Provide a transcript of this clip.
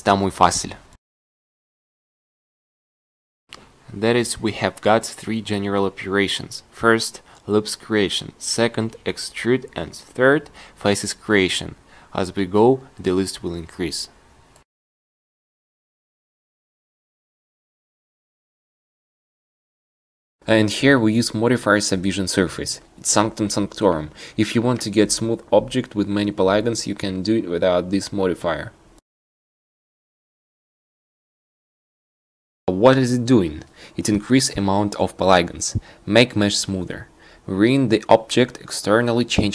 Está muy fácil. That is, we have got 3 general operations. First, loops creation. Second, extrude. And third, faces creation. As we go, the list will increase. And here we use modifier subvision surface. It's sanctum sanctorum. If you want to get smooth object with many polygons, you can do it without this modifier. What is it doing? It increases amount of polygons, make mesh smoother. Rein the object externally, change